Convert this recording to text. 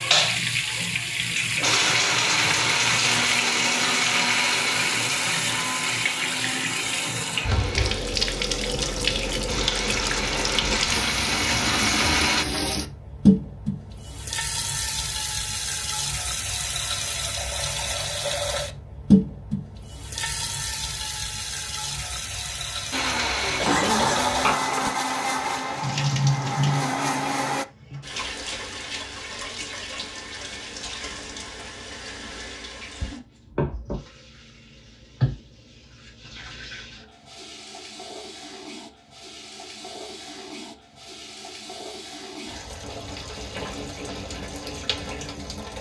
(no speech)